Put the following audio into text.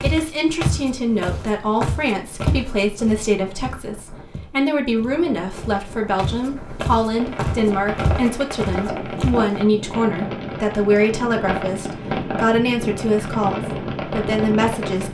It is interesting to note that all France could be placed in the state of Texas, and there would be room enough left for Belgium, Holland, Denmark, and Switzerland, one in each corner, that the wary telegraphist got an answer to his calls, but then the messages